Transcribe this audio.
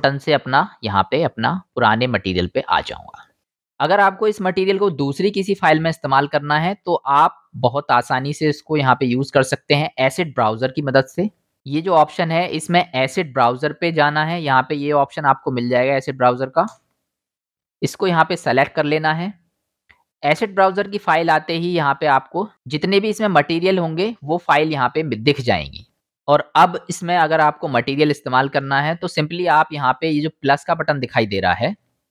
Ton से अपना यहाँ पे अपना पुराने मटेरियल पे आ जाऊँगा। अगर आपको इस मटेरियल को दूसरी किसी फाइल में इस्तेमाल करना है तो आप बहुत आसानी से इसको यहाँ पे यूज़ कर सकते हैं एसिड ब्राउज़र की मदद से। ये जो ऑप्शन है इसमें एसिड ब्राउज़र पे जाना है, यहाँ पे ये ऑप्शन आपको मिल जाएगा एसिड ब्राउज़र का, इसको यहाँ पे सेलेक्ट कर लेना है। एसिड ब्राउज़र की फ़ाइल आते ही यहाँ पे आपको जितने भी इसमें मटेरियल होंगे वो फाइल यहाँ पे दिख जाएंगी। और अब इसमें अगर आपको मटेरियल इस्तेमाल करना है तो सिंपली आप यहाँ पे ये जो प्लस का बटन दिखाई दे रहा है